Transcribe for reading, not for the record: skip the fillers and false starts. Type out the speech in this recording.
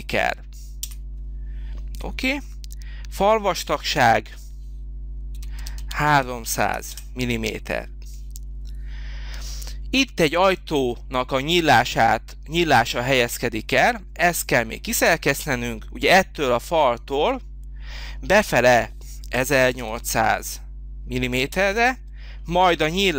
kell. Oké. Falvastagság 300 mm. Itt egy ajtónak a nyílása helyezkedik el, ezt kell még kiszerkesztenünk, ugye ettől a faltól befele 1800 mm-re, majd a nyílás